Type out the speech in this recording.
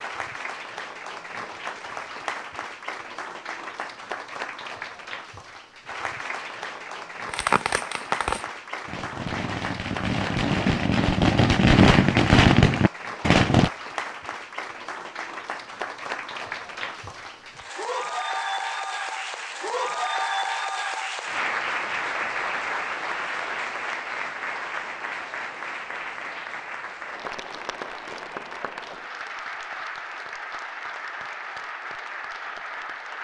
(no speech)